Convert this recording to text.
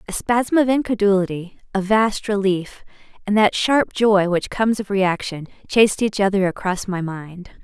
a spasm of incredulity, a vast relief, and that sharp joy which comes of reaction chased each other across my mind.